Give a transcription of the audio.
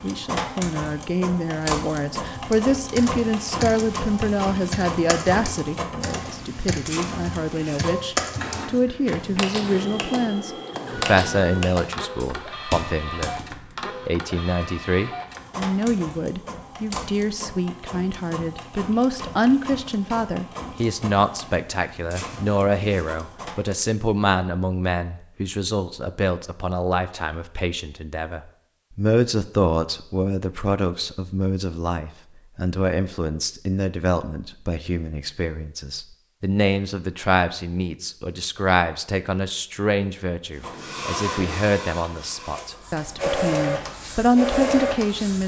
We shall corner our game there, I warrant. For this impudent Scarlet Pimpernel has had the audacity, or stupidity, I hardly know which, to adhere to his original plans. Professor in military school, Fontainebleau, 1893. I know you would, you dear, sweet, kind-hearted, but most unchristian father. He is not spectacular, nor a hero, but a simple man among men, whose results are built upon a lifetime of patient endeavour. Modes of thought were the products of modes of life, and were influenced in their development by human experiences. The names of the tribes he meets or describes take on a strange virtue, as if we heard them on the spot. Between them. But on the present occasion,